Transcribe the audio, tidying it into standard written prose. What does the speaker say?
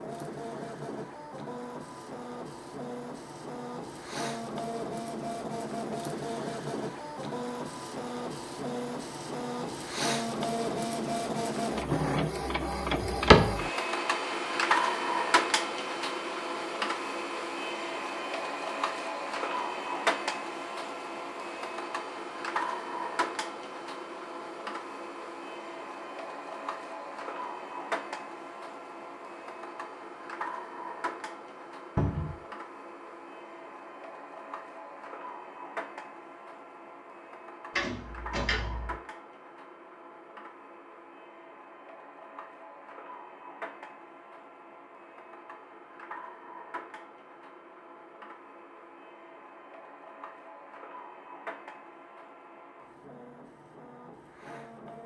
(no speech)